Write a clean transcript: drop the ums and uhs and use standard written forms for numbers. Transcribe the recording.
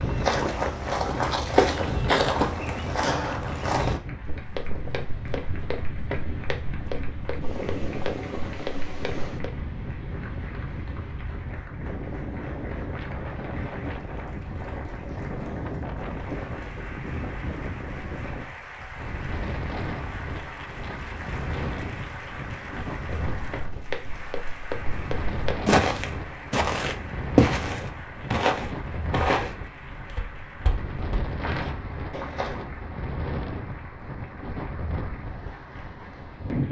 (no speech)